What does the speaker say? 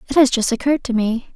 It has just occurred to me.